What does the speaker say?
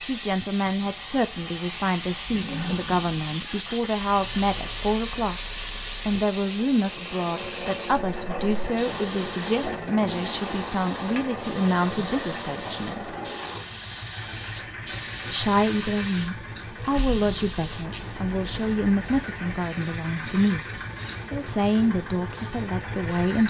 Two gentlemen had certainly resigned their seats in the government before the House met at 4 o'clock, and there were rumours abroad that others would do so if the suggested measures should be found really to amount to disestablishment. Scheih Ibrahim, I will lodge you better, and will show you a magnificent garden belonging to me. So saying, the doorkeeper led the way into